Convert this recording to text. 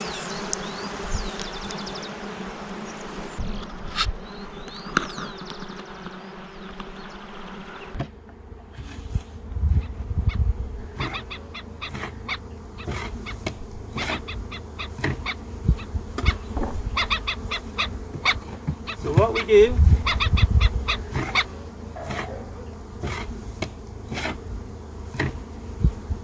So what we do,